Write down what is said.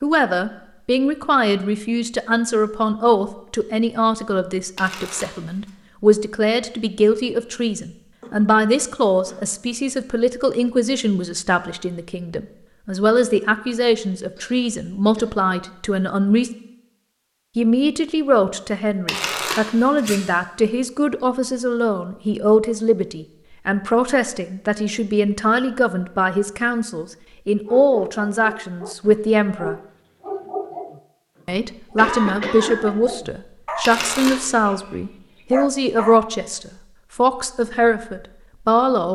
Whoever, being required, refused to answer upon oath to any article of this Act of Settlement, was declared to be guilty of treason, and by this clause a species of political inquisition was established in the kingdom, as well as the accusations of treason multiplied to an unreasonable. He immediately wrote to Henry, acknowledging that to his good offices alone he owed his liberty, and protesting that he should be entirely governed by his counsels in all transactions with the Emperor. Latimer, Bishop of Worcester, Shaxton of Salisbury, Hilsey of Rochester, Fox of Hereford, Barlow